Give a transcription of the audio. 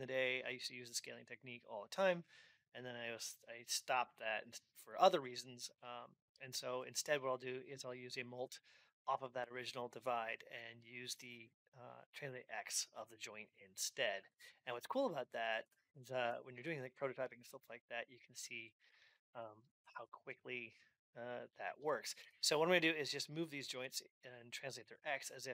the day, I used to use the scaling technique all the time, and then I stopped that for other reasons. And so instead, what I'll do is I'll use a molt off of that original divide and use the translate X of the joint instead. And what's cool about that is when you're doing like prototyping and stuff like that, you can see how quickly that works. So what I'm going to do is just move these joints and translate their X as if